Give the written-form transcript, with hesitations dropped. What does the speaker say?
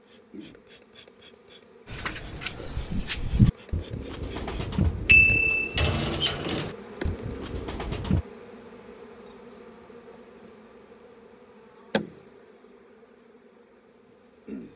(no speech)